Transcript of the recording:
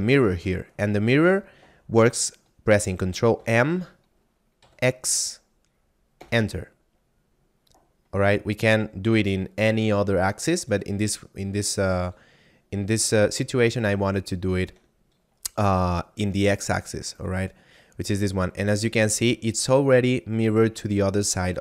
mirror here, and the mirror works pressing Ctrl M, X, Enter. All right, we can do it in any other axis, but in this situation, I wanted to do it in the X-axis. All right, which is this one. And as you can see, it's already mirrored to the other side